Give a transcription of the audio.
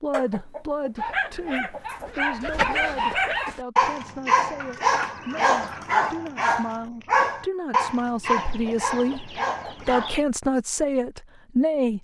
Blood! Blood! 2! There is no blood! Thou canst not say it! No! Do not smile! Do not smile so piteously! Thou canst not say it! Nay!